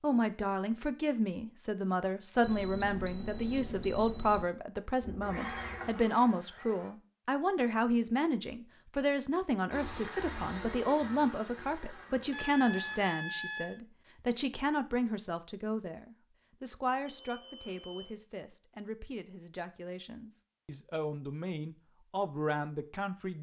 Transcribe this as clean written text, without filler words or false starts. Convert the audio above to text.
"Oh, my darling, forgive me," said the mother, suddenly remembering that the use of the old proverb at the present moment had been almost cruel. "I wonder how he is managing, for there is nothing on earth to sit upon but the old lump of a carpet." "But you can understand," she said, "that she cannot bring herself to go there." The Squire struck the table with his fist and repeated his ejaculations. "His own domain overran the country